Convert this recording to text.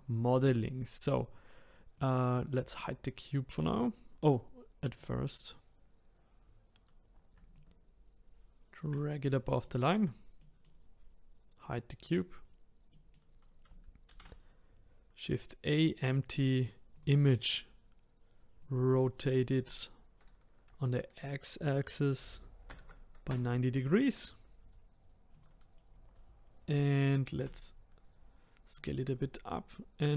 modeling. So let's hide the cube for now. Oh, at first, drag it above the line, hide the cube, Shift A, empty image, rotate it on the x-axis by 90 degrees. And let's scale it a bit up and